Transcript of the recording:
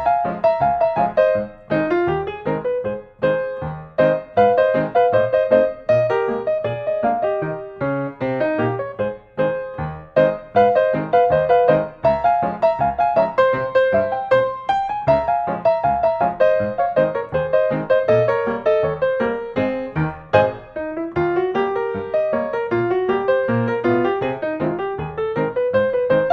(no speech)